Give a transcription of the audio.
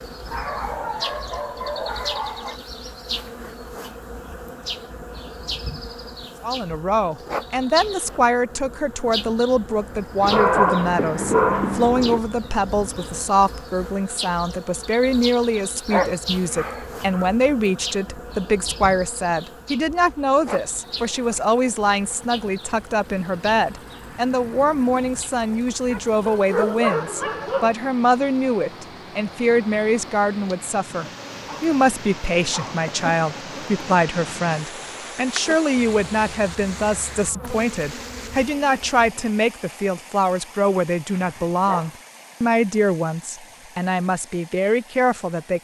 All in a row. And then the squire took her toward the little brook that wandered through the meadows, flowing over the pebbles with a soft, gurgling sound that was very nearly as sweet as music. And when they reached it, the big squire said, he did not know this, for she was always lying snugly tucked up in her bed, and the warm morning sun usually drove away the winds. But her mother knew it, and feared Mary's garden would suffer. You must be patient, my child, replied her friend, and surely you would not have been thus disappointed had you not tried to make the field flowers grow where they do not belong. My dear ones, and I must be very careful that they